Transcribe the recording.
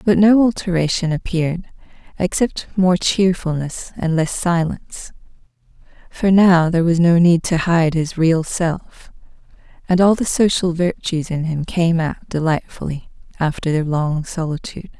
But no alteration appeared, except more cheerfulness and less silence. For now there was no need to hide his real self, and all the social virtues in him came out delightfully after their long solitude.